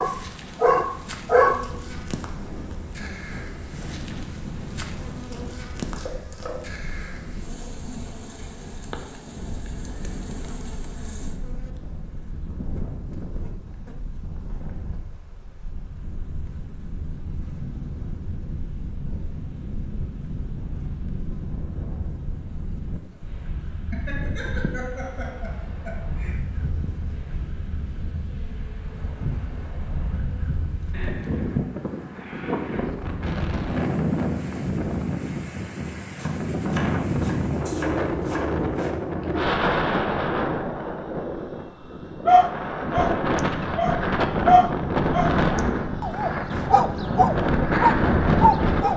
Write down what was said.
(no speech)